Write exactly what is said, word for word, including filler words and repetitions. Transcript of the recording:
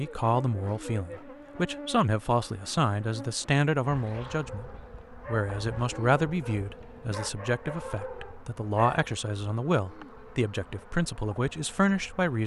call the moral feeling, which some have falsely assigned as the standard of our moral judgment, whereas it must rather be viewed as the subjective effect that the law exercises on the will, the objective principle of which is furnished by reason